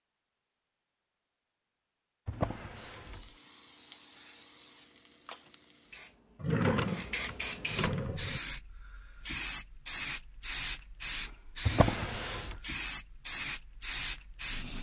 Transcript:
(no speech)